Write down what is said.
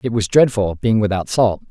It was dreadful being without salt.